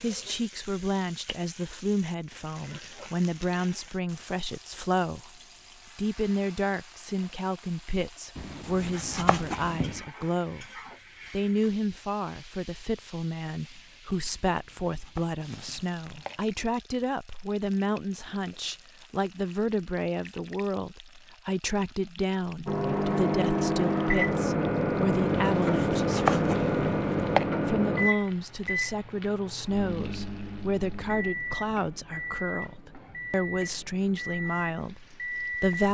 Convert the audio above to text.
His cheeks were blanched as the flume-head foam when the brown spring freshets flow. Deep in their dark, sin-calcined pits were his somber eyes aglow. They knew him far for the fitful man who spat forth blood on the snow. I tracked it up where the mountains hunch like the vertebrae of the world. I tracked it down to the death-stilled pits where the avalanches furled. From the gloams to the sacerdotal snows where the carded clouds are curled. Air was strangely mild. The